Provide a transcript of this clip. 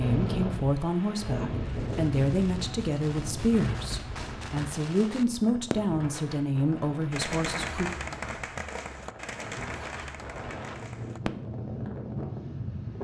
came forth on horseback, and there they met together with spears. And Sir Lucan smote down Sir Dinaim over his horse's croup.